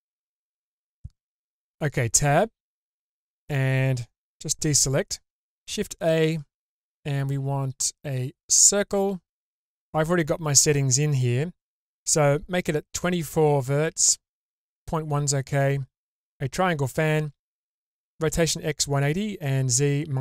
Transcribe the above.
Okay, tab, and just deselect. Shift A, and we want a circle. I've already got my settings in here. So make it at 24 verts, 0.1's okay. A triangle fan, rotation X 180 and Z